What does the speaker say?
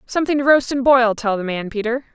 Something to roast and boil, tell the man, Peter.